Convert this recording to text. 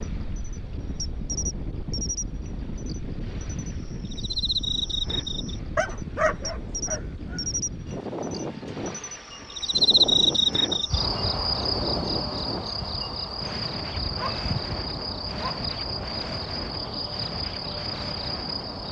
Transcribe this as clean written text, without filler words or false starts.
(no speech)